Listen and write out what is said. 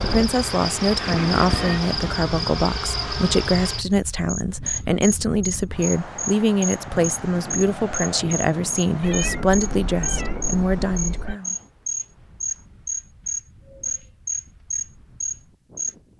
The princess lost no time in offering it the carbuncle box, which it grasped in its talons, and instantly disappeared, leaving in its place the most beautiful prince she had ever seen, who was splendidly dressed and wore a diamond crown.